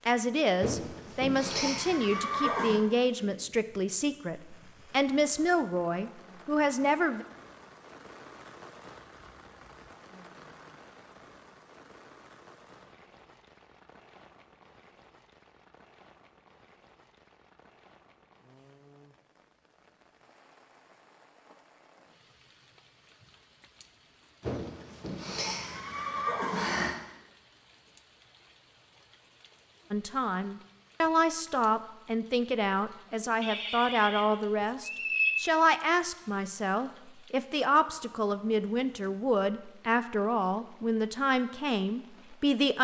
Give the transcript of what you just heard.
As it is, they must continue to keep the engagement strictly secret, and Miss Milroy, who has never... on time. Shall I stop and think it out as I have thought out all the rest? Shall I ask myself if the obstacle of midwinter would, after all, when the time came, be the